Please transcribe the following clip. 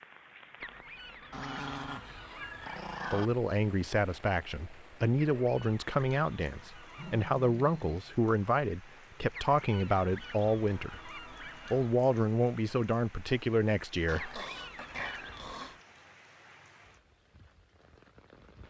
A little angry satisfaction, Anita Waldron's coming out dance, and how the Runkles, who were invited, kept talking about it all winter. Old Waldron won't be so darn particular next year.